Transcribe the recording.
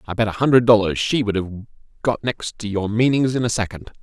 I bet $100 she would have got next to your meanings in a second.